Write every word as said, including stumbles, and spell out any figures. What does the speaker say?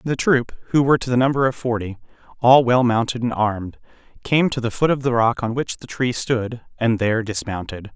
The troop, who were to the number of forty, all well mounted and armed, came to the foot of the rock on which the tree stood, and there dismounted.